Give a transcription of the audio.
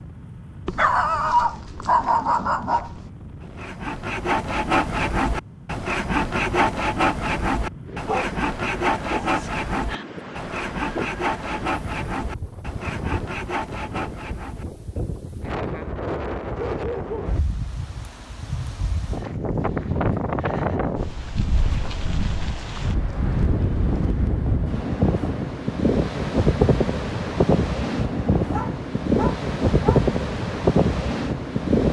(no speech)